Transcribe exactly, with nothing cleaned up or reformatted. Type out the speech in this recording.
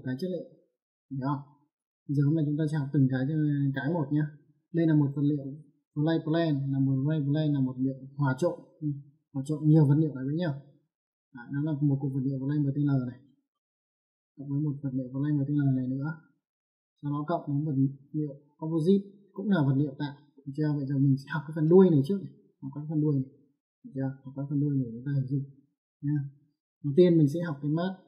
cái chất liệu, hiểu không? Giờ hôm nay chúng ta sẽ học từng cái cái một nhé. Đây là một vật liệu play plan, là một play plan là một liệu hòa trộn, hòa trộn nhiều vật liệu lại với nhau. À, nó là một cục vật liệu play em tê lờ này, cộng với một vật liệu play em tê lờ này nữa, sau đó cộng với vật liệu composite cũng là vật liệu tạo, được chưa? Vậy giờ mình sẽ học cái phần đuôi này trước này, học các phần đuôi này, được chưa? Học các phần đuôi này chúng ta hình dung nha. Đầu tiên mình sẽ học cái mát